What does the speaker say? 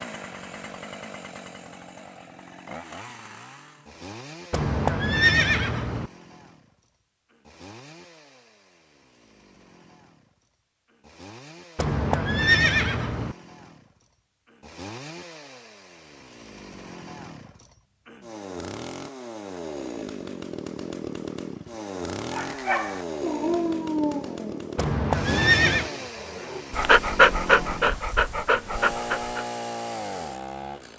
(no speech)